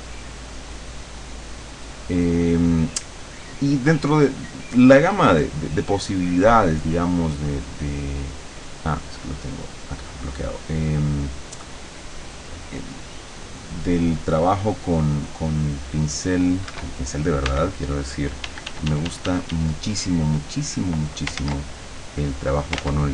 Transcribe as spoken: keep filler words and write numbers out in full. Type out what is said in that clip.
Eh, y dentro de la gama de, de, de posibilidades, digamos, de, de... Ah, es que lo tengo acá bloqueado. Eh, del trabajo con, con pincel, con pincel de verdad, quiero decir, me gusta muchísimo, muchísimo, muchísimo el trabajo con óleo.